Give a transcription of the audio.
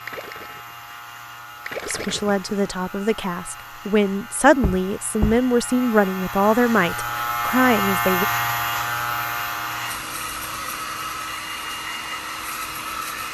Squish led to the top of the cask, when suddenly some men were seen running with all their might, crying as they